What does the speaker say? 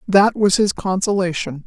That was his consolation.